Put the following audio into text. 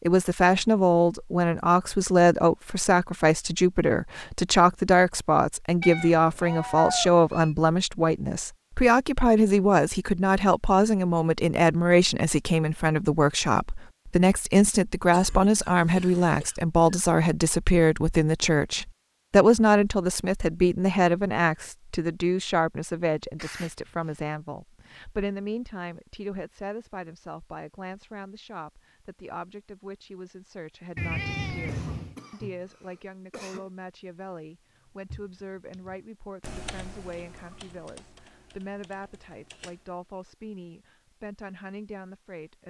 It was the fashion of old, when an ox was led out for sacrifice to Jupiter, to chalk the dark spots and give the offering a false show of unblemished whiteness. Preoccupied as he was, he could not help pausing a moment in admiration as he came in front of the workshop. The next instant the grasp on his arm had relaxed, and Baldassar had disappeared within the church. That was not until the smith had beaten the head of an axe to the due sharpness of edge and dismissed it from his anvil. But in the meantime, Tito had satisfied himself by a glance round the shop that the object of which he was in search had not disappeared. Diaz, like young Niccolo Machiavelli, went to observe and write reports of the friends away in country villas. The men of appetites, like Dolfo Spini, bent on hunting down the freight,